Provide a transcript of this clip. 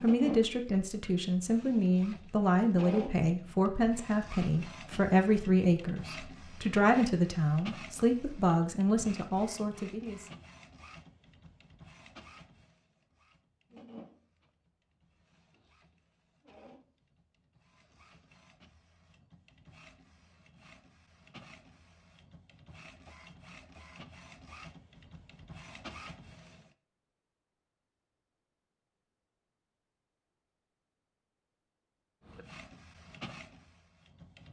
For me, the district institutions simply mean the liability to pay 4 halfpenny for every 3 acres, to drive into the town, sleep with bugs, and listen to all sorts of idiocy.